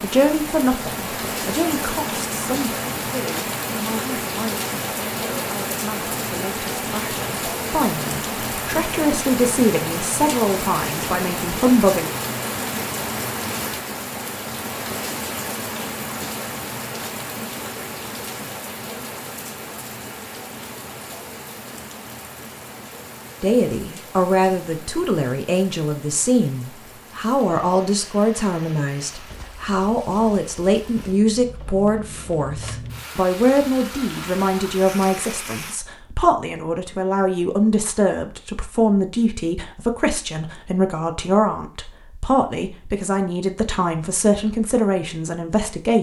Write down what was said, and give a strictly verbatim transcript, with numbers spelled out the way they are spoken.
A journey for nothing. A journey costs something. Finally, treacherously deceiving me several times by making humbugging deity, or rather the tutelary angel of the scene. How are all discords harmonized? How all its latent music poured forth? By word nor deed reminded you of my existence, partly in order to allow you undisturbed to perform the duty of a Christian in regard to your aunt, partly because I needed the time for certain considerations and investigation